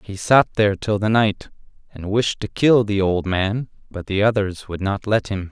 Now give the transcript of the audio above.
He sat there till the night, and wished to kill the old man, but the others would not let him.